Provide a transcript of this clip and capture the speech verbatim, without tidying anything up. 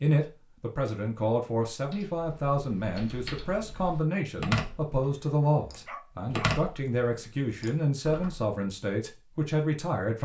In it the President called for seventy five thousand men to suppress combinations opposed to the laws, and instructing their execution in seven sovereign States which had retired from